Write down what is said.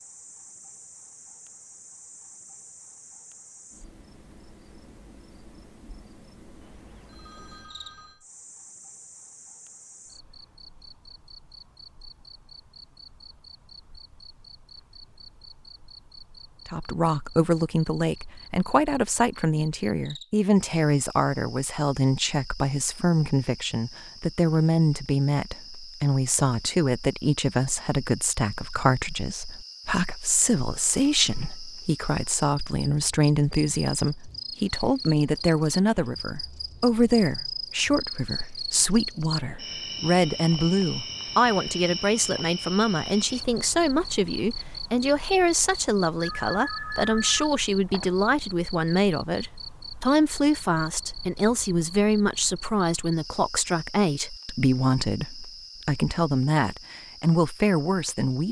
Topped rock overlooking the lake and quite out of sight from the interior. Even Terry's ardor was held in check by his firm conviction that there were men to be met, and we saw to it that each of us had a good stack of cartridges. "Pack of civilization," he cried softly in restrained enthusiasm. He told me that there was another river. Over there, short river, sweet water, red and blue. "I want to get a bracelet made for Mama, and she thinks so much of you. And your hair is such a lovely colour that I'm sure she would be delighted with one made of it." Time flew fast, and Elsie was very much surprised when the clock struck 8. Be wanted. I can tell them that, and will fare worse than we